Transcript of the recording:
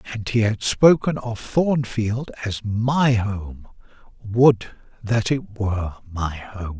and he had spoken of Thornfield as my home. Would that it were my home.